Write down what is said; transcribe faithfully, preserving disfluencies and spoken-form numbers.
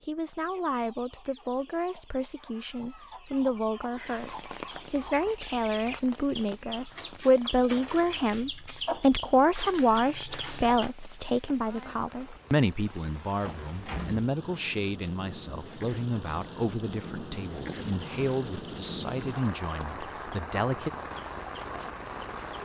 He was now liable to the vulgarest persecution from the vulgar herd. His very tailor and bootmaker would beleaguer him, and coarse unwashed bailiffs take him by the collar. Many people in the bar-room, and the medical shade and myself floating about over the different tables, inhaled with decided enjoyment the delicate